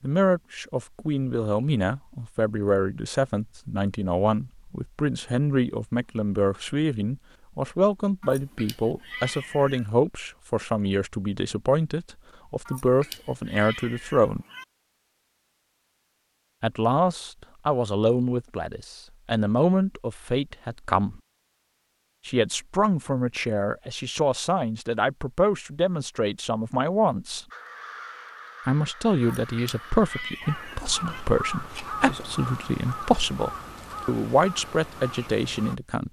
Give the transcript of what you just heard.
The marriage of Queen Wilhelmina on February 7, 1901, with Prince Henry of Mecklenburg-Schwerin was welcomed by the people as affording hopes, for some years to be disappointed, of the birth of an heir to the throne. At last I was alone with Gladys, and the moment of fate had come. She had sprung from her chair as she saw signs that I proposed to demonstrate some of my wants. I must tell you that he is a perfectly impossible person, absolutely impossible, to widespread agitation in the country.